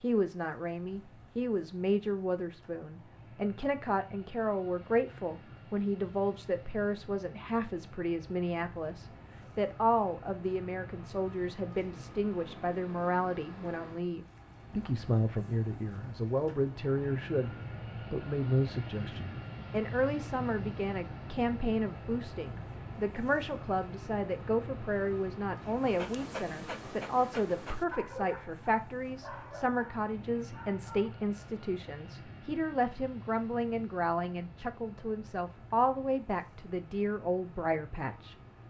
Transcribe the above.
He was not Raymie, he was Major Wutherspoon, and Kennicott and Carol were grateful when he divulged that Paris wasn't half as pretty as Minneapolis, that all of the American soldiers had been distinguished by their morality when on leave. Beaky smiled from ear to ear, as a well-bred terrier should, but made no suggestion. In early summer began a campaign of boosting. The commercial club decided that Gopher Prairie was not only a wheat center, but also the perfect site for factories, summer cottages, and state institutions. Peter left him grumbling and growling and chuckled to himself all the way back to the dear old briar patch.